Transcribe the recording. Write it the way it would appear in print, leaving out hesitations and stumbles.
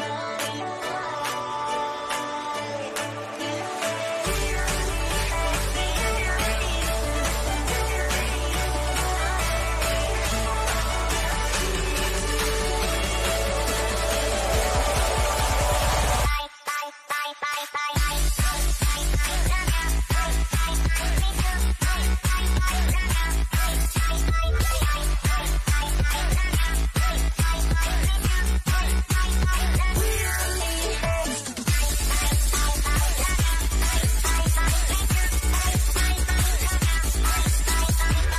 (no speech)